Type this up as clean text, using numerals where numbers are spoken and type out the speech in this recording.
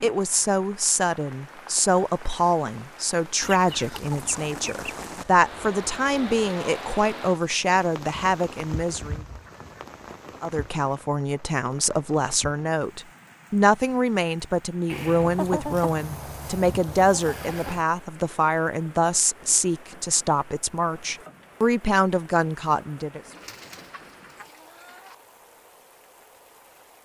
It was so sudden, so appalling, so tragic in its nature, that for the time being it quite overshadowed the havoc and misery of other California towns of lesser note. Nothing remained but to meet ruin with ruin, to make a desert in the path of the fire and thus seek to stop its march. 3 pounds of gun cotton did it.